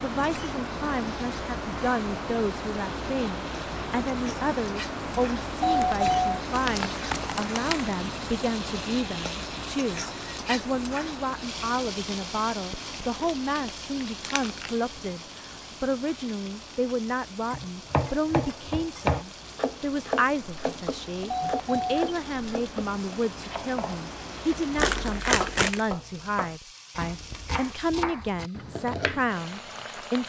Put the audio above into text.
The vices in crime must have begun with those who lacked fame, and then the others, always seeing vices and crimes around them, began to do them, too, as when one rotten olive is in a bottle, the whole mass soon becomes corrupted. But originally they were not rotten, but only became so. "There was Isaac," says she, "when Abraham laid him on the wood to kill him, he did not jump up and run to hide, and coming again sat crowned in